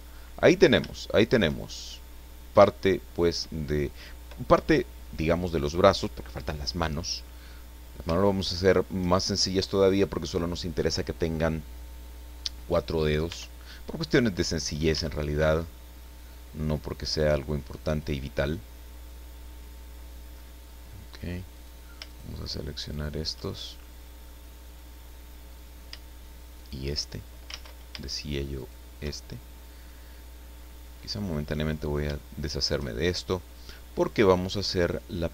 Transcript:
Ahí tenemos parte, pues, digamos, de los brazos, porque faltan las manos. Las manos lo vamos a hacer más sencillas todavía porque solo nos interesa que tengan 4 dedos, por cuestiones de sencillez en realidad, no porque sea algo importante y vital. Okay. Vamos a seleccionar estos y decía yo quizá momentáneamente voy a deshacerme de esto porque vamos a hacer la